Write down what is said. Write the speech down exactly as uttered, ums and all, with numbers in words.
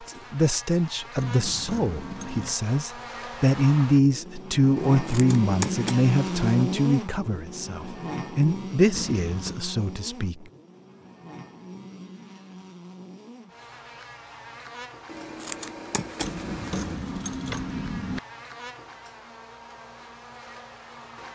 the stench of the soul, he says, that in these two or three months it may have time to recover itself. And this is, so to speak,